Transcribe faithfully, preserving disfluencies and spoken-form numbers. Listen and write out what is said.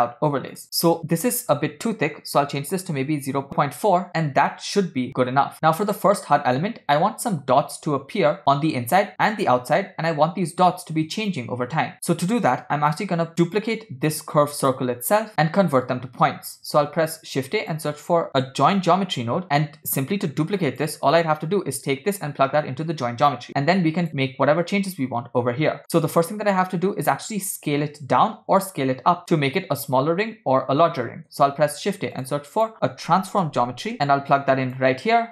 out overlays. So this is a bit too thick, so I'll change this to maybe zero point four, and that should be good enough. Now for the first H U D element, I want some dots to appear on the inside and the outside, and I want these dots to be changing over time. So to do that, I'm actually going to duplicate this curved circle itself and convert them to points. So I'll press Shift A and search for a join geometry node, and simply to duplicate this, all I'd have to do is take this and plug that into the join geometry, and then we can make whatever changes we want over here. So the first thing that I have to do is actually scale it down or scale it up to make it a smaller ring or a larger ring. So I'll press Shift A and search for a transform geometry, and I'll plug that in right here.